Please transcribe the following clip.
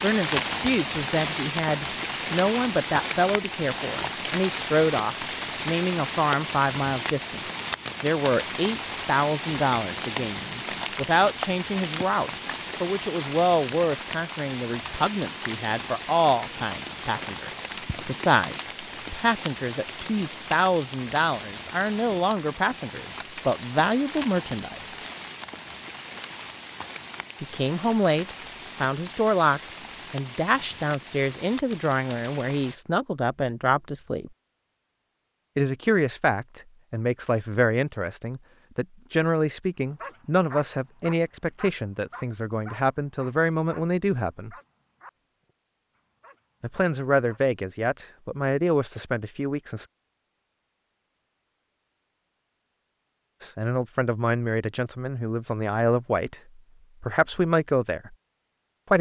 Vernon's excuse was that he had no one but that fellow to care for, and he strode off, naming a farm 5 miles distant. There were $8,000 to gain, without changing his route, for which it was well worth conquering the repugnance he had for all kinds of passengers. Besides, passengers at $2,000 are no longer passengers, but valuable merchandise. He came home late, found his door locked, and dashed downstairs into the drawing room where he snuggled up and dropped asleep. It is a curious fact, and makes life very interesting, that generally speaking, none of us have any expectation that things are going to happen till the very moment when they do happen. My plans are rather vague as yet, but my idea was to spend a few weeks in Scotland, and an old friend of mine married a gentleman who lives on the Isle of Wight. Perhaps we might go there.